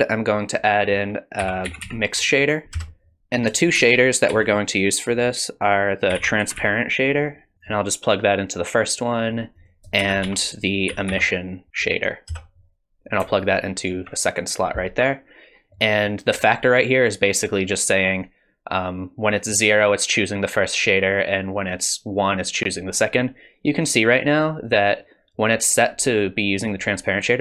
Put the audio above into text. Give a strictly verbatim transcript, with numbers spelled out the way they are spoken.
I'm going to add in a mix shader. And the two shaders that we're going to use for this are the transparent shader, and I'll just plug that into the first one, and the emission shader. And I'll plug that into a second slot right there. And the factor right here is basically just saying um, when it's zero, it's choosing the first shader, and when it's one, it's choosing the second. You can see right now that when it's set to be using the transparent shader,